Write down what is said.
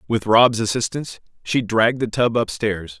With Rob's assistance, she dragged the tub upstairs,